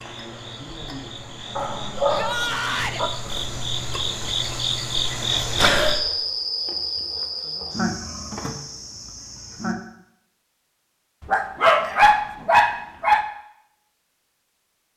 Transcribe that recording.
(no speech)